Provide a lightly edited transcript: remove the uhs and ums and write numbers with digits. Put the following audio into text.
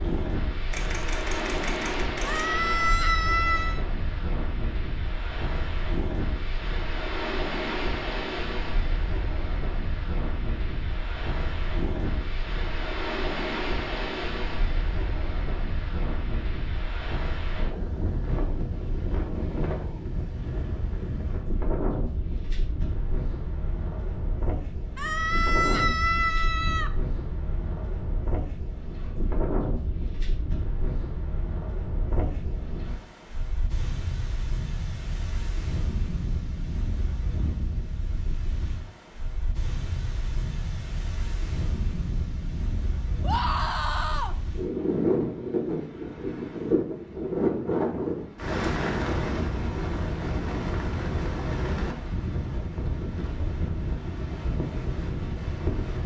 (no speech)